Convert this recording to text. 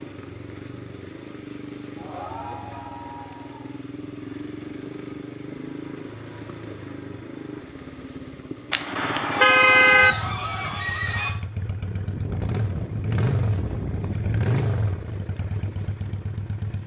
(no speech)